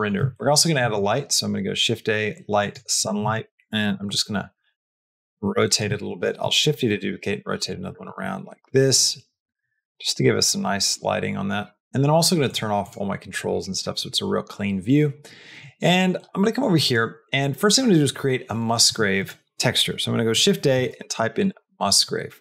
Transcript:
render. We're also going to add a light. So I'm going to go Shift-A, Light, Sunlight, and I'm just going to rotate it a little bit. I'll Shift-E to duplicate, rotate another one around like this, just to give us some nice lighting on that. And then I'm also going to turn off all my controls and stuff so it's a real clean view. And I'm going to come over here, and first thing I'm going to do is create a Musgrave texture. So I'm going to go Shift-A and type in Musgrave.